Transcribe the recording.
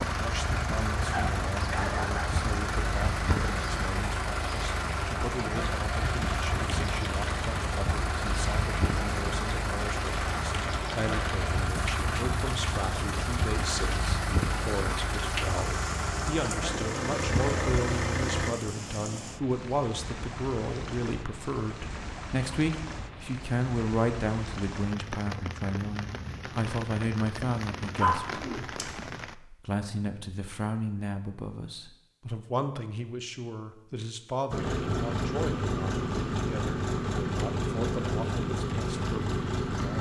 He understood much more clearly than his brother had done who it was that the girl really preferred. Next week, if you can, we'll ride down to the Grange Park and try on. I thought I heard my father, he gasped, glancing up to the frowning nab above us. But of one thing he was sure, that his father would not join the together, not before the autumn was past.